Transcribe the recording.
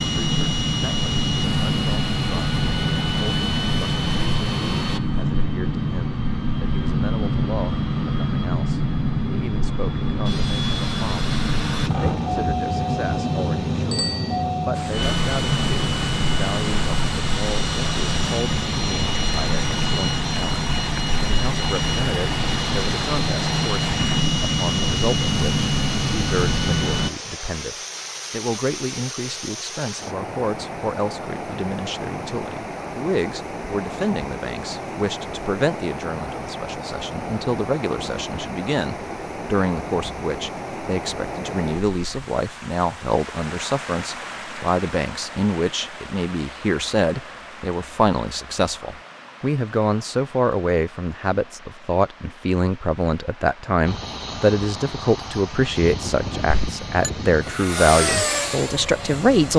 Research exactly the unsolved crime told him he must refuse the truth as it appeared to him that he was amenable to law, but nothing else. He even spoke in condemnation of Tom. They considered their success already assured, but they left out of view the value of the moral interest told to me by their influence and talent. In the House of Representatives, there was a contest, of course, upon the result of which two-thirds majority depended. It will greatly increase the expense of our courts, or else greatly diminish their utility. The Whigs, who were defending the banks, wished to prevent the adjournment of the special session until the regular session should begin, during the course of which they expected to renew the lease of life now held under sufferance by the banks, in which, it may be here said, they were finally successful. We have gone so far away from the habits of thought and feeling prevalent at that time that it is difficult to appreciate such acts at their true value. All destructive raids